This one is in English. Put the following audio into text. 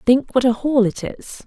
Think what a haul it is.